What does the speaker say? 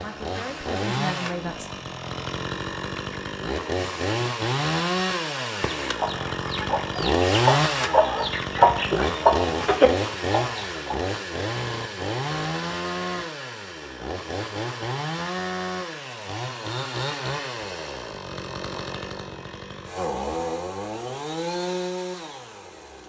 Michael Carey, American Redux.